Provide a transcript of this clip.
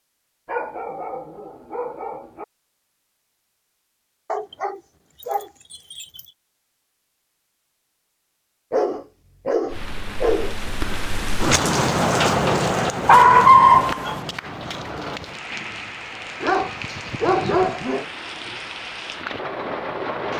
(no speech)